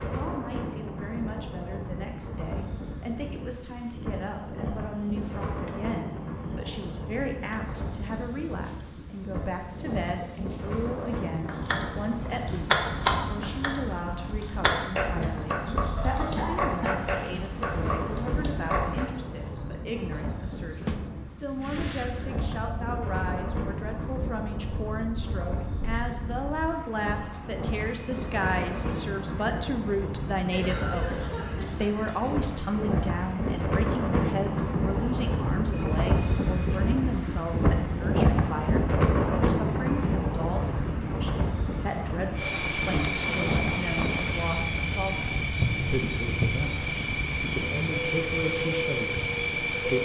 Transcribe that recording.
Tom might feel very much better the next day and think it was time to get up and put on the new frock again, but she was very apt to have a relapse and go back to bed and drool again once at least before she was allowed to recover entirely. That was soon enough for Ada Pavoy, who hovered about interested, but ignorant of surgery. Still more majestic shalt thou rise, more dreadful from each foreign stroke, as the loud blast that tears the skies serves but to root thy native oak. They were always tumbling down and breaking their heads, or losing arms and legs, or burning themselves at nursery fire, or suffering from doll's consumption, that dreadful complaint which is known as loss of solvency. It was that. It could only take her a few seconds. It